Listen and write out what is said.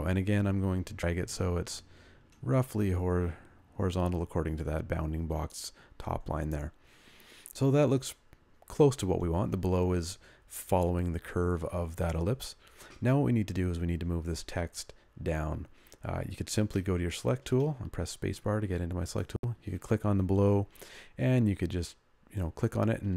And again, I'm going to drag it so it's roughly horizontal according to that bounding box top line there. So that looks close to what we want. The below is following the curve of that ellipse. Now what we need to do is we need to move this text down. You could simply go to your select tool and press spacebar to get into my select tool. You could click on the below and you could just click on it and